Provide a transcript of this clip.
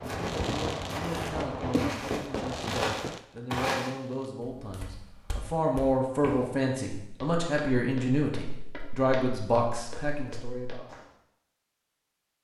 than there was among those of old times. A far more fertile fancy, a much happier ingenuity. Dry goods box, packing story about